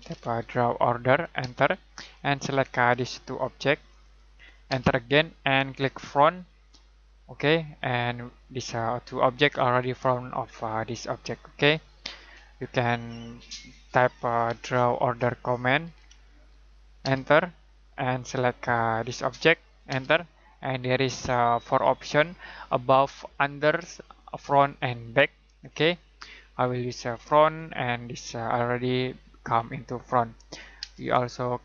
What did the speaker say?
Tap draw order, enter, and select these two objects. Enter again and click front. Okay, and these two objects already front of this object. Okay, you can type draw order command, enter, and select this object, enter, and there is 4 options: above, under, front, and back. Okay, I will use front, and this already come into front. You also